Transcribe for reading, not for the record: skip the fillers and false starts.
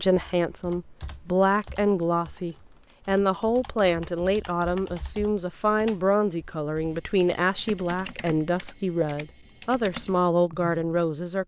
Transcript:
and handsome, black and glossy, and the whole plant in late autumn assumes a fine bronzy coloring between ashy black and dusky red. Other small old garden roses are